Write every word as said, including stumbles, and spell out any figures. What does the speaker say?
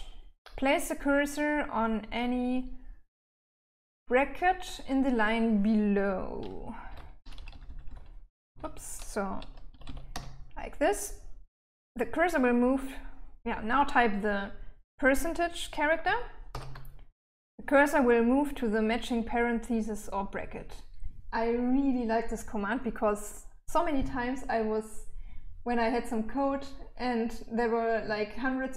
Place the cursor on any bracket in the line below. Oops, so like this. The cursor will move. Yeah, now type the percentage character. The cursor will move to the matching parenthesis or bracket. I really like this command because so many times I was, when I had some code and there were like hundreds